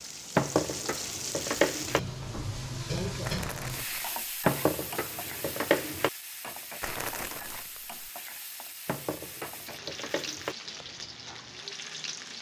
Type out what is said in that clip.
(no speech)